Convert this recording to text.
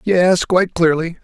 Yes, quite clearly.